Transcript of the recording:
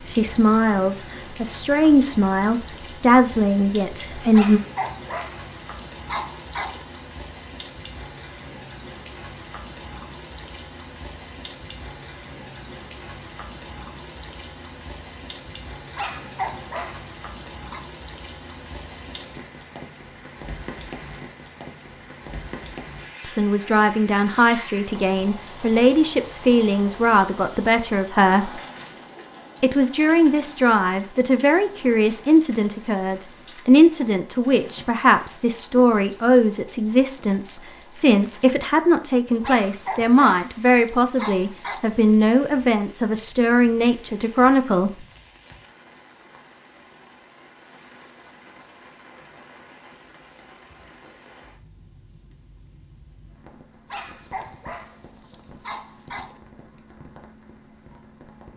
She smiled, a strange smile, dazzling yet was driving down High Street again. Her ladyship's feelings rather got the better of her. It was during this drive that a very curious incident occurred, an incident to which perhaps this story owes its existence, since if it had not taken place there might very possibly have been no events of a stirring nature to chronicle.